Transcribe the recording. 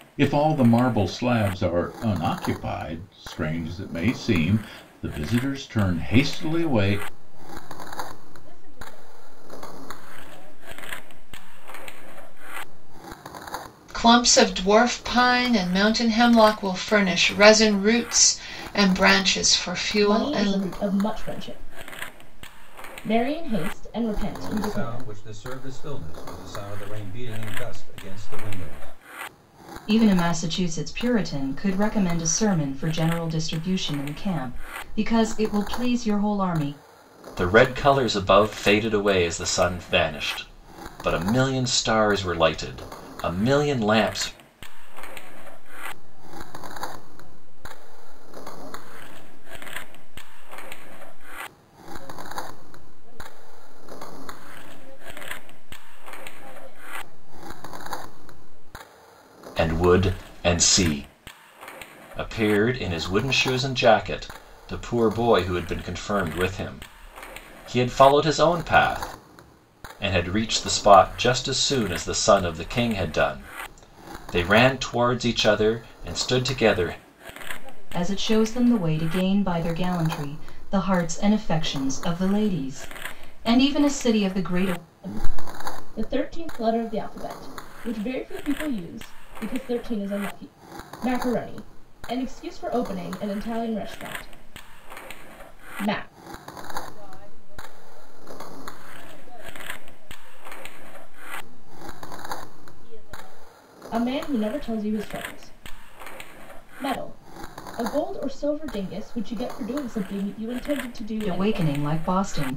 If all the marble slabs are unoccupied, strange as it may seem, the visitors turn hastily away. Clumps of dwarf pine and mountain hemlock will furnish resin roots and branches for fuel. Money is the root of much friendship. Marry in haste and repent in the sound which disturbed the stillness was the sound of the rain beating in gust against the windows. Even a Massachusetts Puritan could recommend a sermon for general distribution in the camp, because it will please your whole army. The red colors above faded away as the sun vanished, but 1,000,000 stars were lighted, 1,000,000 lamps. And wood and sea. Appeared in his wooden shoes and jacket the poor boy who had been confirmed with him. He had followed his own path, and had reached the spot just as soon as the son of the king had done. They ran towards each other and stood together, as it shows them the way to gain by their gallantry the hearts and affections of the ladies, and even a city of the great. The 13th letter of the alphabet, which very few people use, because 13 is unlucky. Macaroni, an excuse for opening an Italian restaurant. Map. A man who never tells you his troubles. Medal. A gold or silver dingus which you get for doing something you intended to do. Awakening like Boston.